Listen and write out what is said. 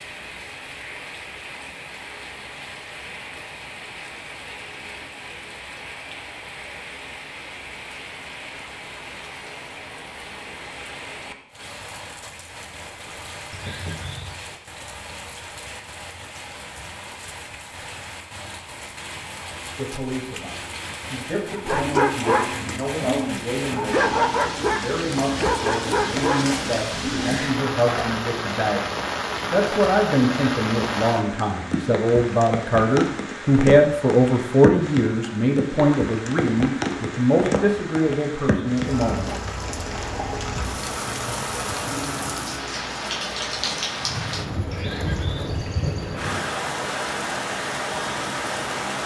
The police are not. Different families, no one else is waiting very much that messenger help them get the bag. That's what I've been thinking this long time, said old Bob Carter, who had for over 40 years made a point of agreeing with the most disagreeable person at the moment.